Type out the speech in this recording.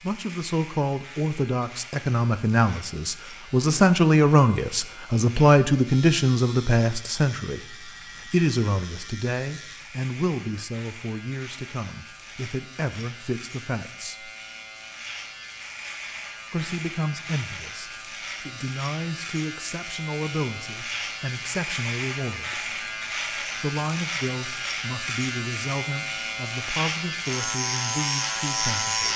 Much of the so-called orthodox economic analysis was essentially erroneous as applied to the conditions of the past century. It is erroneous today and will be so for years to come, if it ever fits the facts. Democracy becomes envious. It denies to exceptional ability an exceptional reward. The line of growth must be the resultant of the positive forces in these two principles.